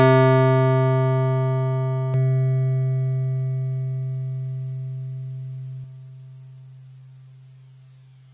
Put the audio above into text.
(no speech)